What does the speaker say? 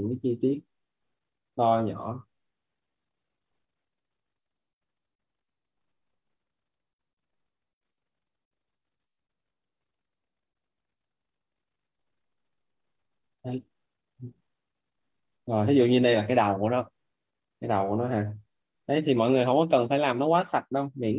những cái chi tiết to nhỏ. Đấy. Rồi ví dụ như đây là cái đầu của nó ha. Đấy thì mọi người không có cần phải làm nó quá sạch đâu, miễn